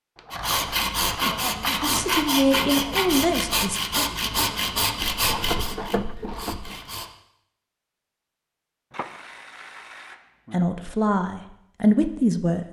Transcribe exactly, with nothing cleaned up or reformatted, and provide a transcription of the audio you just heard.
yang enggak and ought to fly. And with these words